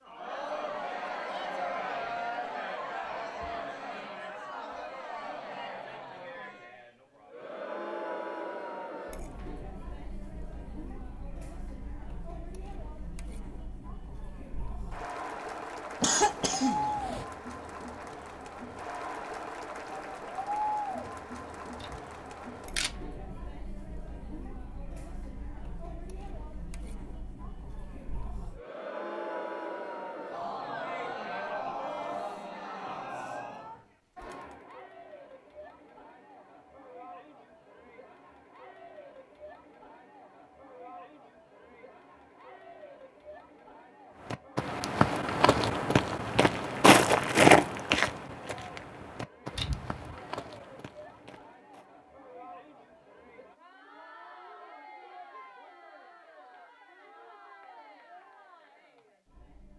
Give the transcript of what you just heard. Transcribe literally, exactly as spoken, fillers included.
(no speech)